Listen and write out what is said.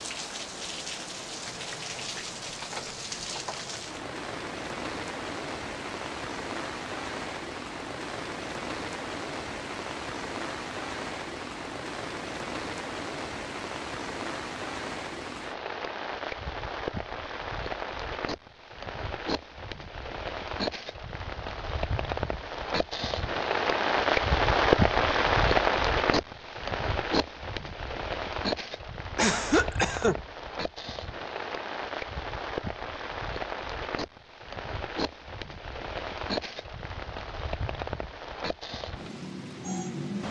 (no speech)